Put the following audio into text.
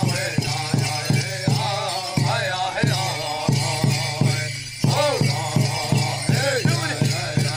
(no speech)